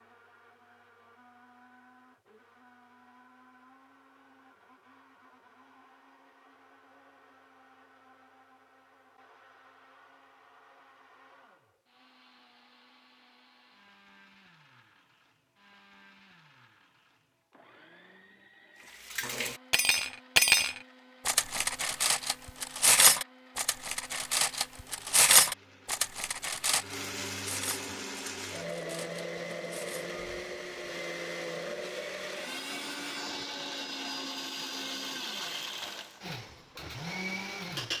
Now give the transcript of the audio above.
(no speech)